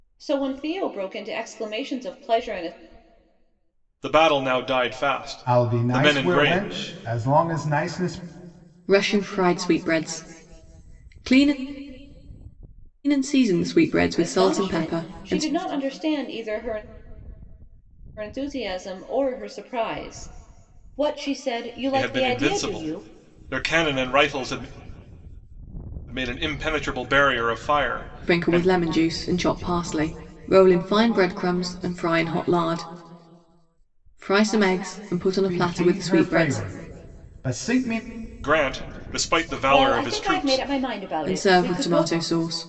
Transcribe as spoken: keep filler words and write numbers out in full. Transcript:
So when Theo broke into exclamations of pleasure and... The battle now died fast. I'll be nice, wench, as long as niceness... Russian fried sweetbreads. Clean and season the sweetbreads with salt and pepper. She and did not understand either her, her enthusiasm or her surprise. What, she said, you like the idea, do you? Their cannon and rifles had made an impenetrable barrier of fire. Sprinkle with lemon juice and chopped parsley. Roll in fine breadcrumbs and fry in hot lard. Fry some eggs and put on a platter with the sweetbreads. But sink me... Grant, despite the valor well, of his troops, I've made up my mind about and it. serve with tomato sauce.